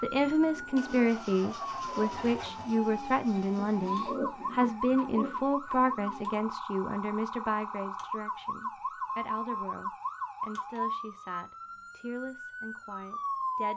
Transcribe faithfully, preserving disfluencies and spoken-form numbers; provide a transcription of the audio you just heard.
The infamous conspiracy with which you were threatened in London has been in full progress against you under Mister Bygrave's direction at Alderborough, and still she sat, tearless and quiet, dead